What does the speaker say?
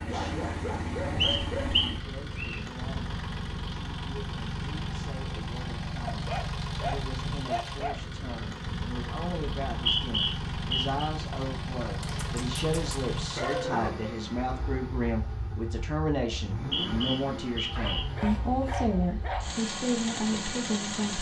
His eyes overflowed, but he shut his lips so tight that his mouth grew grim with determination, and no more tears came. And all Sarah, who stood at the prison,